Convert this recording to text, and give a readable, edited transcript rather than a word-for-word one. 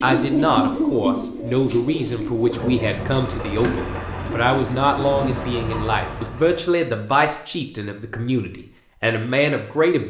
I did not, of course, know the reason for which we had come to the open, but I was not long in being enlightened. I was virtually the vice chieftain of the community, and a man of great ability.